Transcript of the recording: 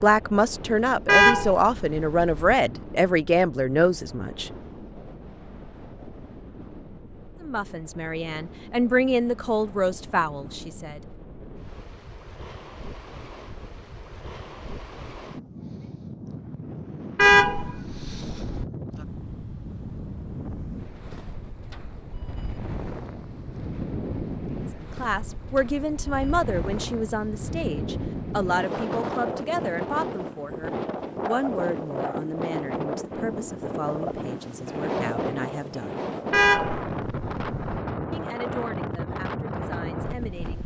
Black must turn up every so often in a run of red. Every gambler knows as much. "The muffins, Marianne, and bring in the cold roast fowl," she said. Clasp were given to my mother when she was on the stage. A lot of people clubbed together and bought them for her. One word more on the manner in which the purpose of the following pages is worked out, and I have done. And adorning them after designs emanating